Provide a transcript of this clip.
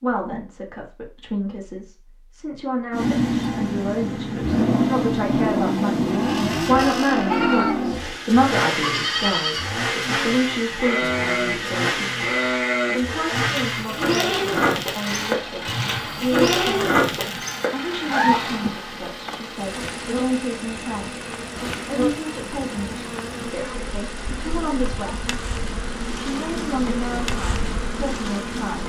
"Well then," said Cuthbert between kisses, "since you are now rich and your own mistress, not that I care about money, why not marry me at once? The mother, I believe, died, but I believe she was forced to marry me, in quite a thing from what I wish you had not come to such, she said, it only takes me time. Only seems at present, come along this way. She went along the narrow path, certainly at time.